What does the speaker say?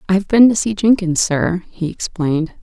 "I've been to see Jenkins, sir," he explained.